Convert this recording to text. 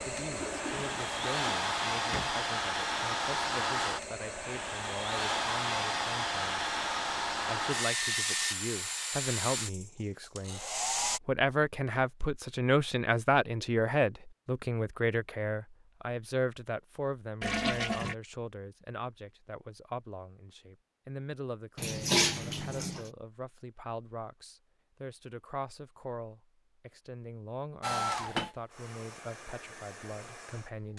The demons came up with donuts to make me a present of it, and requested a visit that I paid them while I was on my return journey. I should like to give it to you. Heaven help me, he exclaimed. Whatever can have put such a notion as that into your head? Looking with greater care, I observed that 4 of them were carrying on their shoulders an object that was oblong in shape. In the middle of the clearing, on a pedestal of roughly piled rocks, there stood a cross of coral, extending long arms you would have thought were made of petrified blood. Companion